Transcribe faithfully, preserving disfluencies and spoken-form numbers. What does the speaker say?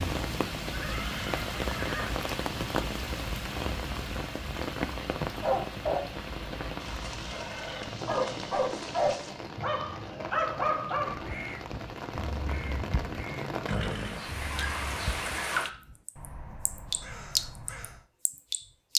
(no speech)